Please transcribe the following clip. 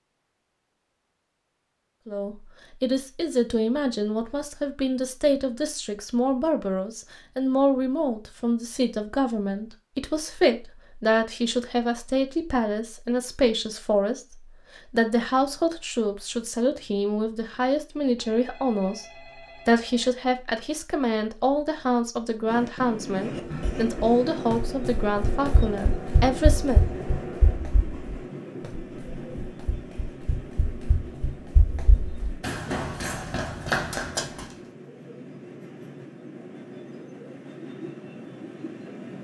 Hello. It is easy to imagine what must have been the state of districts more barbarous and more remote from the seat of government. It was fit that he should have a stately palace and a spacious forest, that the household troops should salute him with the highest military honors, that he should have at his command all the hounds of the grand huntsman and all the hawks of the grand falconer, every smith.